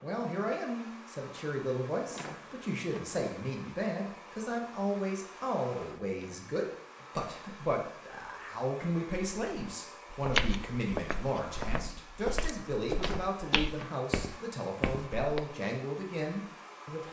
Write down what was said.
"Well, here I am," said a cheery little voice. "But you shouldn't say you need me bad, 'cause I'm always, always good." But how can we pay slaves?" one of the committeemen at large asked. Just as Billy was about to leave the house the telephone bell jangled again.